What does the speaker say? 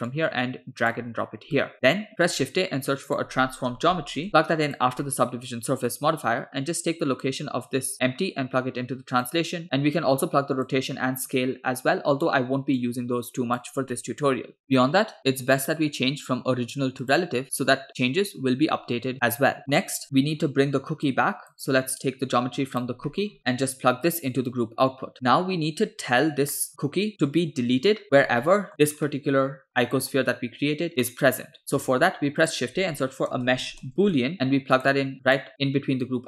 from here and drag it and drop it here. Then press Shift A and search for a transform geometry. Plug that in after the subdivision surface modifier and just take the location of this empty and plug it into the translation. And we can also plug the rotation and scale as well, although I won't be using those too much for this tutorial. Beyond that, it's best that we change from original to relative so that changes will be updated as well. Next, we need to bring the cookie back. So let's take the geometry from the cookie and just plug this into the group output. Now we need to tell this cookie to be deleted wherever this particular icosphere that we created is present. So for that, we press Shift A and search for a mesh boolean and we plug that in right in between the group